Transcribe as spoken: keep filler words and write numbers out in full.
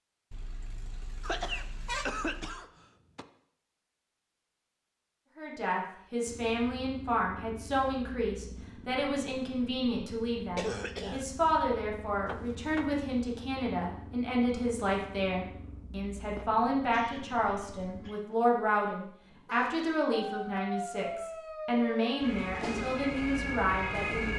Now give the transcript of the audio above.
Her death, his family and farm had so increased that it was inconvenient to leave them. His father, therefore, returned with him to Canada and ended his life there. Indians had fallen back to Charleston with Lord Rawdon after the relief of ninety-six, and remained there until the news arrived that